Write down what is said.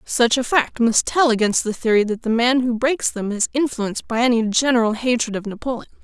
Such a fact must tell against the theory that the man who breaks them is influenced by any general hatred of Napoleon.